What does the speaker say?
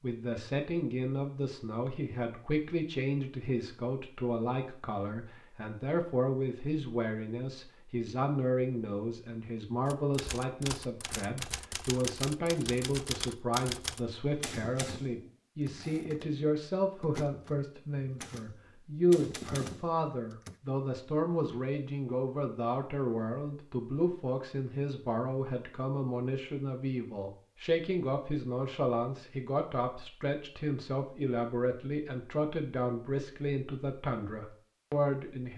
With the setting in of the snow he had quickly changed his coat to a like color, and therefore with his wariness, his unerring nose, and his marvelous lightness of tread, he was sometimes able to surprise the swift hare asleep. "You see, it is yourself who have first named her, you, her father." Though the storm was raging over the outer world, to Blue Fox in his burrow had come a monition of evil. Shaking off his nonchalance, he got up, stretched himself elaborately, and trotted down briskly into the tundra. In